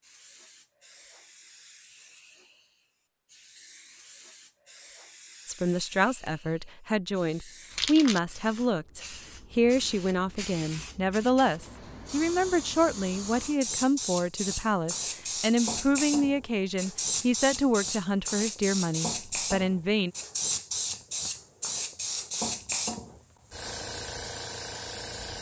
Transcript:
From the Strauss effort had joined. We must have looked. Here she went off again. Nevertheless, he remembered shortly what he had come for to the palace, and improving the occasion, he set to work to hunt for his dear money, but in vain.